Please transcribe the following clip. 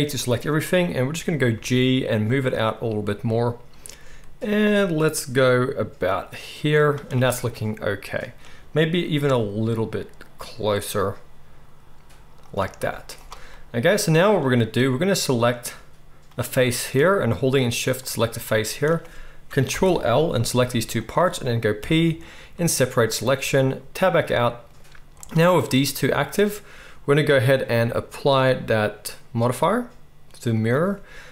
to select everything, and we're just going to go G and move it out a little bit more. And let's go about here, and that's looking okay. Maybe even a little bit closer like that. Okay, so now what we're going to do, we're going to select a face here, and holding in Shift, select a face here. Control L and select these two parts, and then go P and separate selection, tab back out. Now with these two active, we're going to go ahead and apply that modifier to the mirror.